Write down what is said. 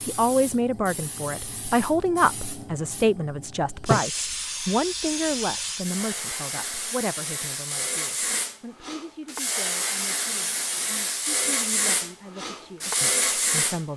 He always made a bargain for it by holding up, as a statement of its just price, one finger less than the merchant held up, whatever his number might be. When it pleases you to be gay, I may pity you. When it suits you to be loving, I look at you.